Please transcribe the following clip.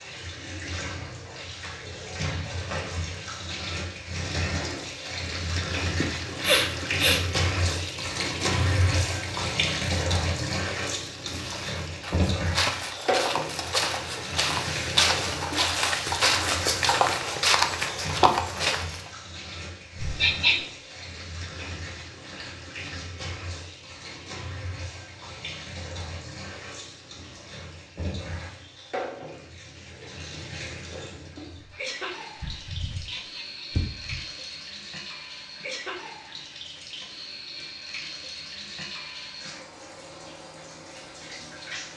(no speech)